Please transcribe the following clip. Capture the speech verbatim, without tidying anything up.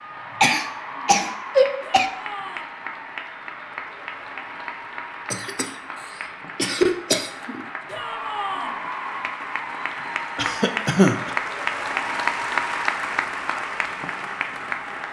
(no speech)